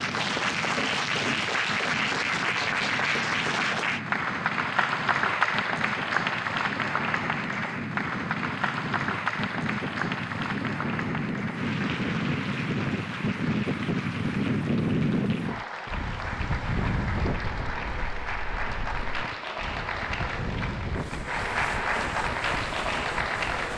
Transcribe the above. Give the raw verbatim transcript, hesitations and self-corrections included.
(no speech)